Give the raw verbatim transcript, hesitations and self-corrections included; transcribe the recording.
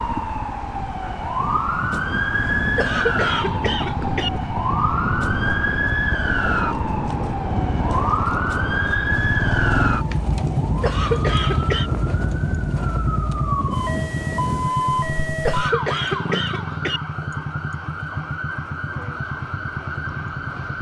(no speech)